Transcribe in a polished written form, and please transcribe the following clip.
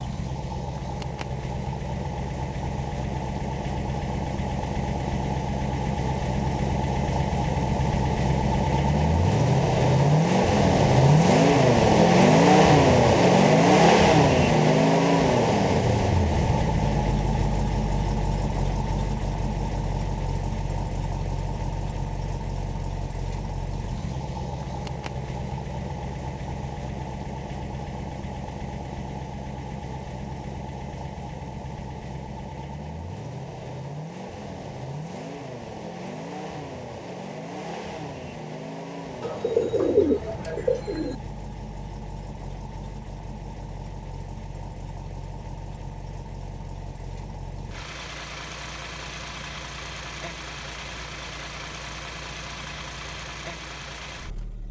(no speech)